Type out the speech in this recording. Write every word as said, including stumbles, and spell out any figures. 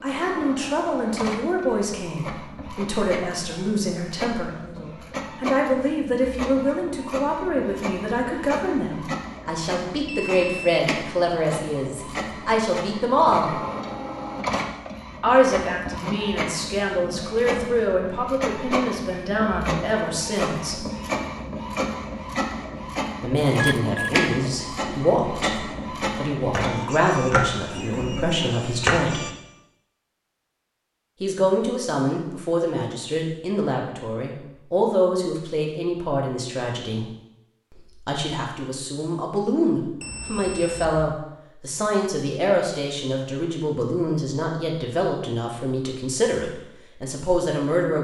I had no trouble until your boys came, retorted Esther, losing her temper a little. And I believe that if you were willing to cooperate with me, that I could govern them. I shall beat the great Fred, clever as he is. I shall beat them all. Isaac acted mean and scandalous clear through, and public opinion has been down on him ever since. The man didn't have wings. He walked. But he walked on gravel, which left no impression of his tread. He is going to summon before the magistrate in the laboratory all those who have played any part in this tragedy. I should have to assume a balloon. My dear fellow, the science of the aerostation of dirigible balloons is not yet developed enough for me to consider it, and suppose that a murderer